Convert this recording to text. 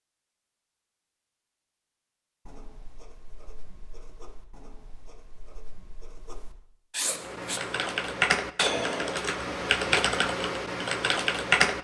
(no speech)